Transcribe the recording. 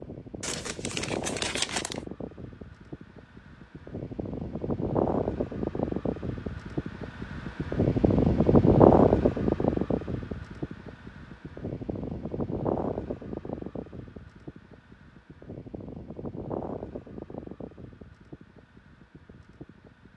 (no speech)